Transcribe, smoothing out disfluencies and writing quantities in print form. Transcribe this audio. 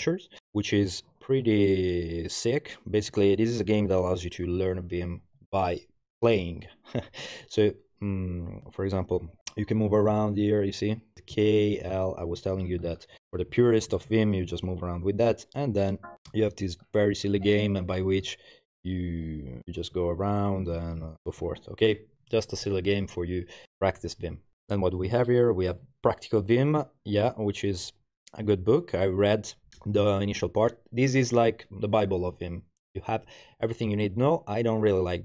which is pretty sick. Basically, this is a game that allows you to learn Vim by playing. So, for example, you can move around here, you see, KL, I was telling you that for the purist of Vim, you just move around with that, and then you have this very silly game by which you just go around and so forth, okay? Just a silly game for you practice Vim. Then what do we have here? We have Practical Vim, yeah, which is a good book. I read the initial part. This is like the Bible of Vim. You have everything you need to know. I don't really like